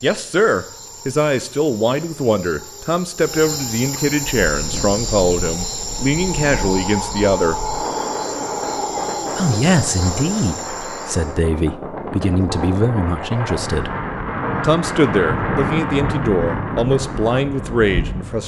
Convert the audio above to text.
Yes, sir. His eyes still wide with wonder, Tom stepped over to the indicated chair and Strong followed him, leaning casually against the other. Oh yes, indeed, said Davy, beginning to be very much interested. Tom stood there, looking at the empty door, almost blind with rage and frustration.